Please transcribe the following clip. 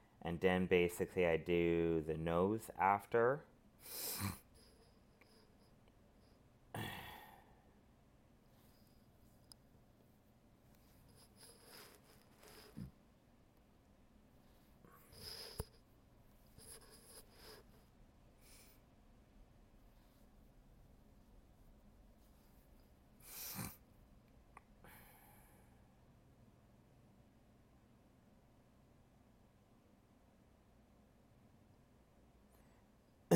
And then basically I do the nose after.